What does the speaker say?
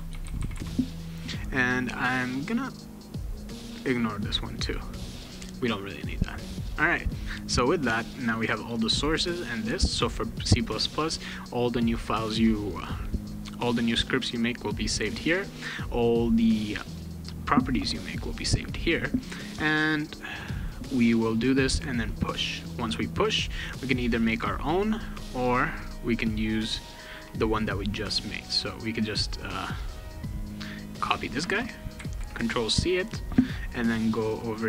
And I'm gonna ignore this one too. We don't really need that. Alright, so with that, now we have all the sources and this. So for C++, all the new files all the new scripts you make will be saved here. All the properties you make will be saved here. And we will do this and then push. Once we push, we can either make our own or we can use the one that we just made. So we can just copy this guy, Control C it, and then go over